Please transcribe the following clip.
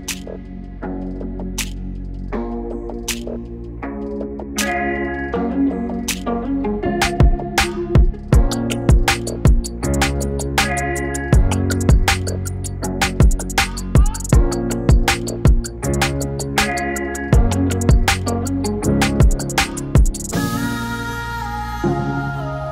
(no speech)